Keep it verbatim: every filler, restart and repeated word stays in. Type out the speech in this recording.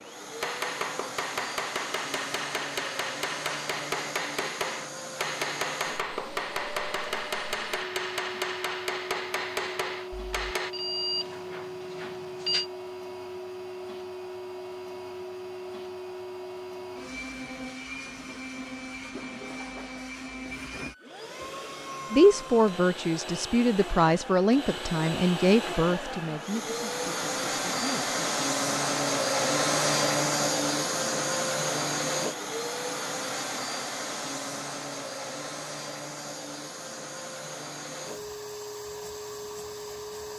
These four virtues disputed the prize for a length of time and gave birth to magnificent